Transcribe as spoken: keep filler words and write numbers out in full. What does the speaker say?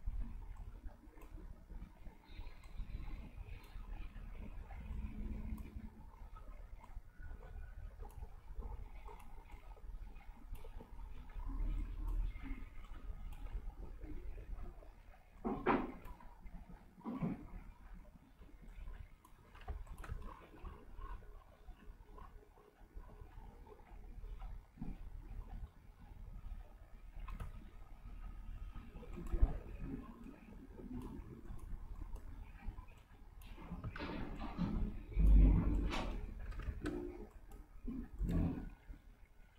(no speech)